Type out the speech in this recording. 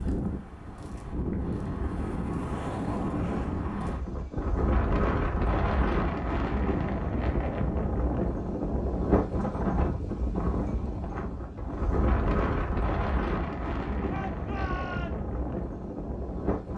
(no speech)